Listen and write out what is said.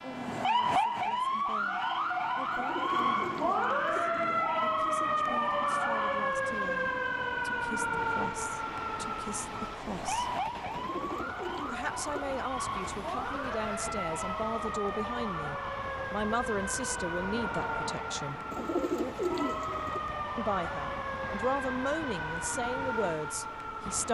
Perhaps I may ask you to accompany me downstairs and bar the door behind me. My mother and sister will need that protection. By her, and rather moaning than saying the words, he